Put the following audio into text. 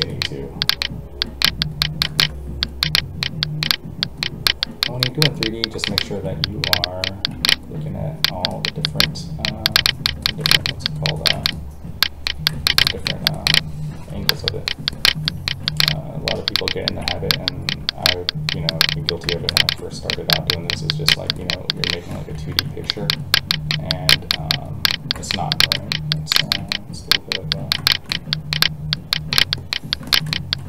82. when you do a 3D, just make sure that you are looking at all the different angles of it. A lot of people get in the habit, and I've been guilty of it when I first started out doing this. It's just like, you're making like a 2D picture, and it's not, right? It's a little bit of